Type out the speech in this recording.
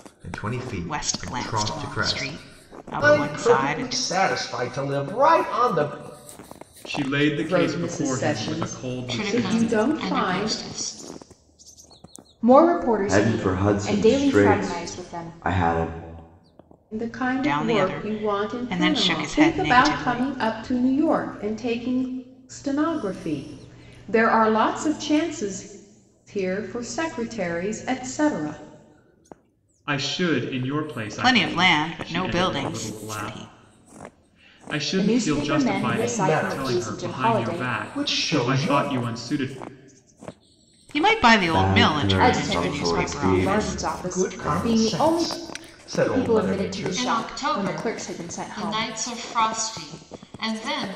and 20 feet West from trough to crest. Street. I'm perfectly satisfied to live right on the... She laid the case before him with a cold... If you don't find... More reporters and daily fraternized with them. I had him. The kind of work you want in Panama. Think about coming up to New York and taking stenography. There are lots of chances here for secretaries, etc. I should, in your place. Plenty of land, but no buildings, said he. I shouldn't feel justified in telling her behind your back if I thought you unsuited. You might buy the old mill and turn it into a newspaper office. Good being the only people admitted to the shop when the clerks had been sent home. The nights are frosty, and then